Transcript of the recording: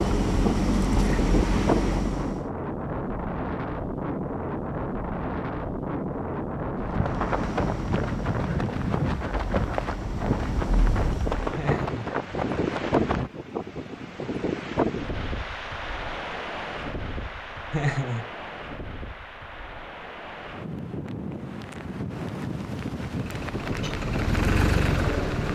(no speech)